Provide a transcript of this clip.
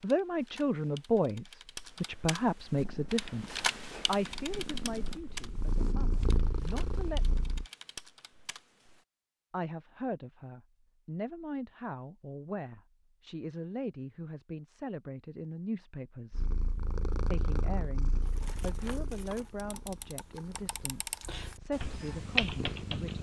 Though my children are boys, which perhaps makes a difference, I feel it is my duty as a mother not to let... I have heard of her, never mind how or where. She is a lady who has been celebrated in the newspapers. Taking airings, a view of a low brown object in the distance, said to be the convent in which